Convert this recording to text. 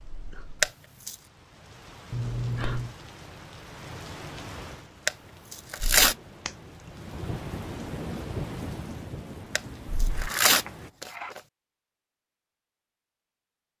(no speech)